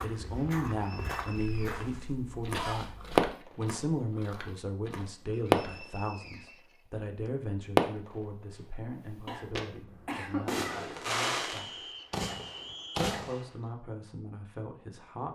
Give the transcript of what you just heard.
It is only now, in the year 1845, when similar miracles are witnessed daily by thousands, that I dare venture to record this apparent impossibility of nothing but close to my person that I felt his hot